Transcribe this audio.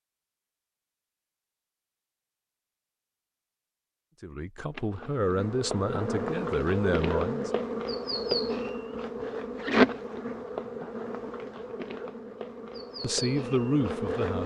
Couple her and this man together in their minds. Perceive the roof of the house.